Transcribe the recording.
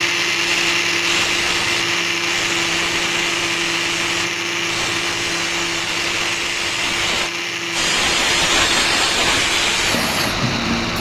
(no speech)